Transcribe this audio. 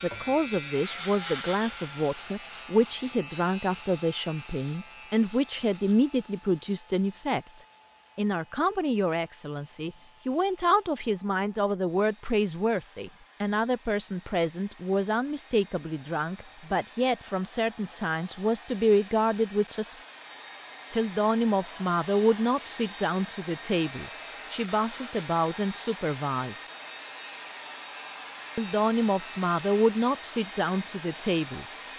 The cause of this was the glass of vodka which he had drunk after the champagne, and which had immediately produced an effect. "In our company, your Excellency, he went out of his mind over the word praiseworthy." Another person present was unmistakably drunk, but yet from certain signs was to be regarded with suspicion. Teldonímov's mother would not sit down to the table. She bustled about and supervised. Teldonímov's mother would not sit down to the table.